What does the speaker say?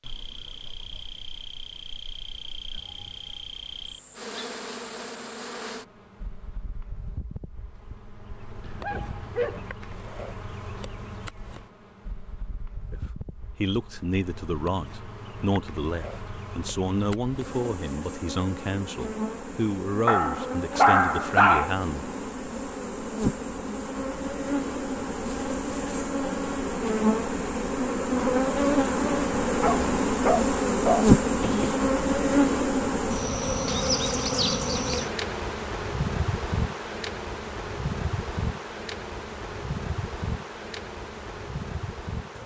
He looked neither to the right nor to the left, and saw no one before him but his own counsel, who arose and extended a friendly hand.